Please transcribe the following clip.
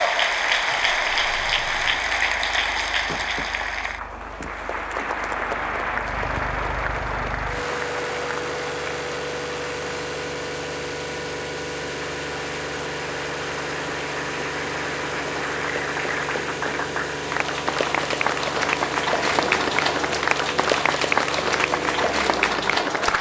(no speech)